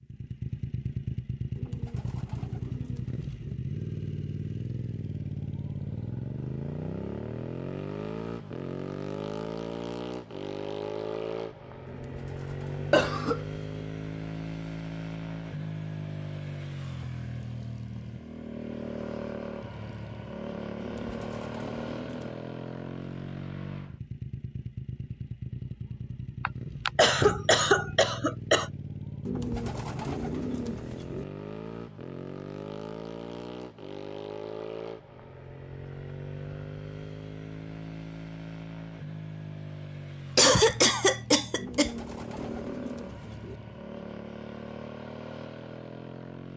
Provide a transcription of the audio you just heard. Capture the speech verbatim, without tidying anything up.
(no speech)